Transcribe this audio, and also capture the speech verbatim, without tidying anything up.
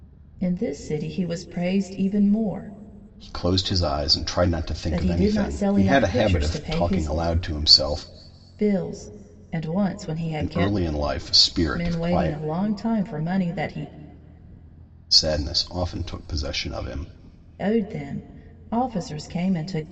In this city he was praised even more. He closed his eyes and tried not to think but of he anything. Did not sell he had a habit of talking aloud to himself. Bills, and once when he had and kept early in life a spirit men of waiting quiet. a long time for money that he sadness often took possession of him. Owed them. Officers came and took